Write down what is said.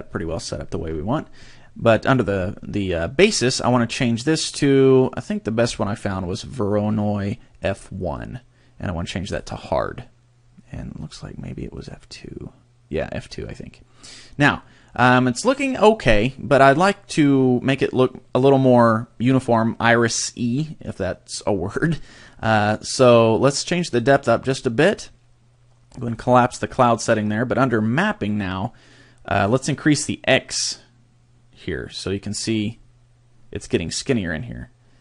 pretty well set up the way we want. But under the basis, I want to change this to, I think the best one I found was Voronoi F1. And I want to change that to hard. And it looks like maybe it was F2. Yeah, F2, I think. Now, it's looking okay, but I'd like to make it look a little more uniform, iris-y, if that's a word. So let's change the depth up just a bit. Go and collapse the cloud setting there. But under mapping now, let's increase the X here so you can see it's getting skinnier in here.